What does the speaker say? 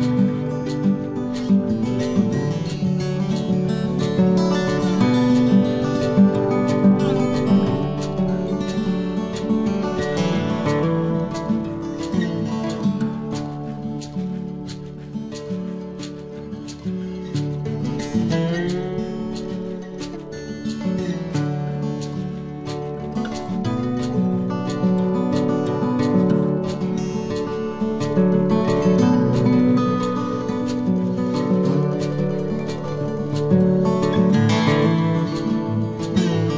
(no speech)